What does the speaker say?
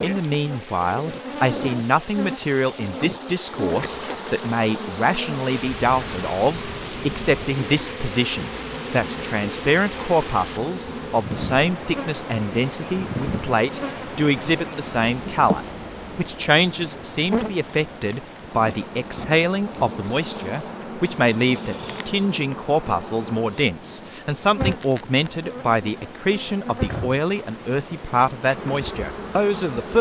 In the meanwhile, I see nothing material in this discourse that may rationally be doubted of, excepting this position, that transparent corpuscles of the same thickness and density with plate do exhibit the same colour, which changes seem to be affected by the exhaling of the moisture, which may leave the tinging corpuscles more dense, and something augmented by the accretion of the oily and earthy part of that moisture. Those of the